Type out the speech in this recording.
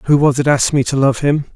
Who was it asked me to love him?